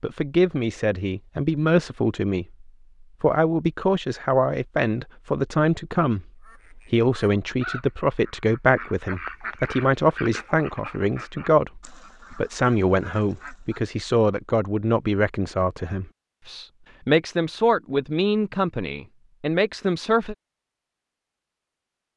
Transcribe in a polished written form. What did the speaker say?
But forgive me, said he, and be merciful to me, for I will be cautious how I offend for the time to come. He also entreated the prophet to go back with him, that he might offer his thank offerings to God. But Samuel went home, because he saw that God would not be reconciled to him. Makes them sort with mean company, and makes them surfeit